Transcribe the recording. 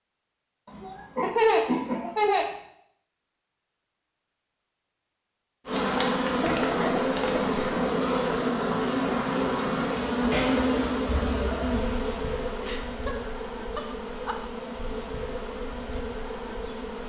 (no speech)